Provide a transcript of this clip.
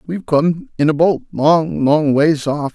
We've come in a boat, long, long ways off.